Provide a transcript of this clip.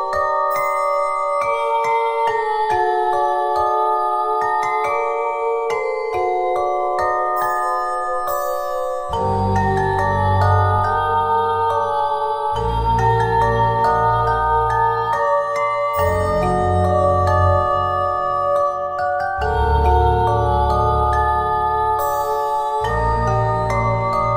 (no speech)